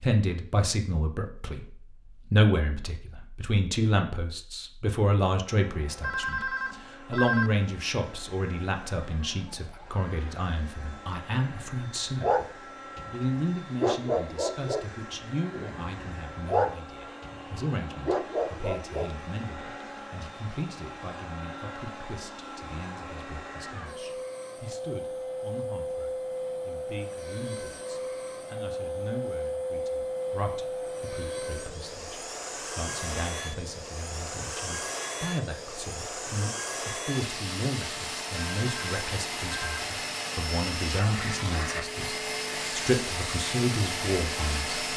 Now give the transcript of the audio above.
ended by signal abruptly, nowhere in particular, between two lampposts before a large drapery establishment. A long range of shops already lapped up in sheets of corrugated iron for them. I am afraid so. With an indignation and disgust of which you or I can have no idea. His arrangement appeared to him commendable, and he completed it by giving an upward twist to the ends of his black moustache. He stood on the hearthrug in big roomy boots and uttered no word of greeting. Right, approved Great Prestige, glancing down complacently over his little chin. Dialect, sir, appeared to be more reckless than the most reckless policeman of one of his own peaceful ancestors, stripped of a crusader's war arms